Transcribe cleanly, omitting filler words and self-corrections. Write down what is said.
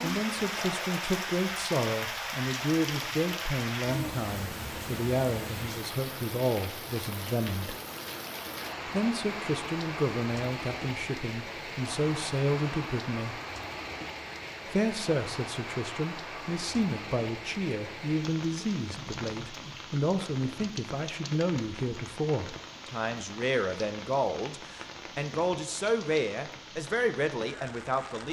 And then said Tristram took great sorrow, and endured with great pain long time, for the arrow that he was hurt withal was envenomed. Then Sir Tristram and Gouvernail got them shipping, and so sailed into Brittany. Fair sir, said Sir Tristram, meseemeth by your cheer ye have been diseased but late, and also methinketh I should know you heretofore. Times rarer than gold, and gold is so rare as very readily and without the